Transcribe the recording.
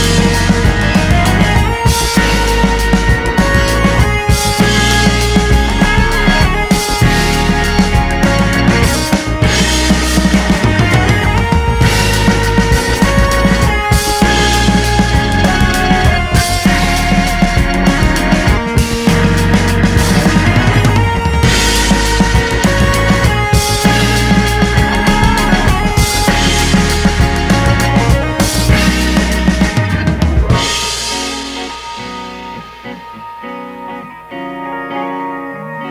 (no speech)